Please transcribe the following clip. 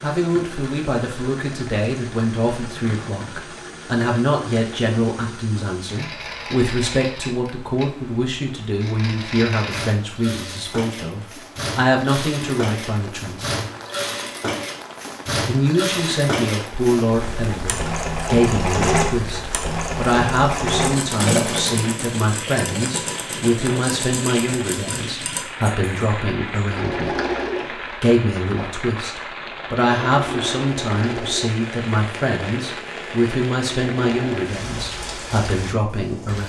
Having ruled fully by the felucca today that went off at 3 o'clock, and have not yet General Acton's answer, with respect to what the court would wish you to do when you hear how the French fleet is disposed of, I have nothing to write by the transfer. The news you sent me of poor Lord Pembroke gave me a little twist, but I have for some time perceived that my friends, with whom I spent my younger days, have been dropping around me. Gave me a little twist, but I have for some time perceived that my friends, with whom I spent my younger days, have been dropping around.